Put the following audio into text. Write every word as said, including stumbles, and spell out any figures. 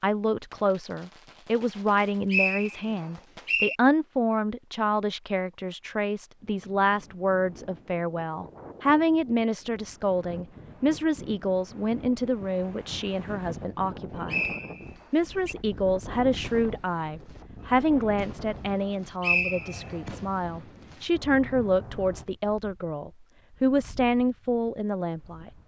I looked closer. It was writing in Mary's hand. The unformed, childish characters traced these last words of farewell. Having administered a scolding, Missus Eagles went into the room which she and her husband occupied. Missus Eagles had a shrewd eye. Having glanced at Annie and Tom with a discreet smile, she turned her look towards the elder girl, who was standing full in the lamplight.